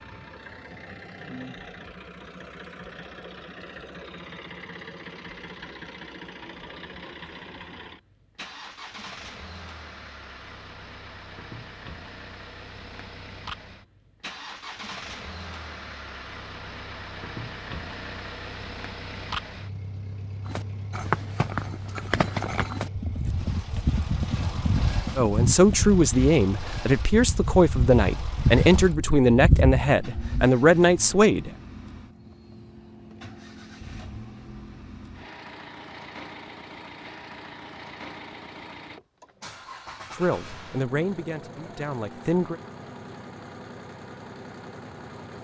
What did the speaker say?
Oh, and so true was the aim that it pierced the coif of the knight and entered between the neck and the head, and the Red Knight swayed. Trilled, and the rain began to beat down like thin